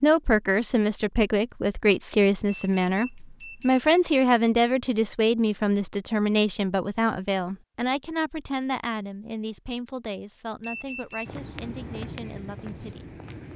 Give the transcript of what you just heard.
"No, Perker," said Mr. Pickwick, with great seriousness of manner. "My friends here have endeavoured to dissuade me from this determination, but without avail, and I cannot pretend that Adam, in these painful days, felt nothing but righteous indignation and loving pity.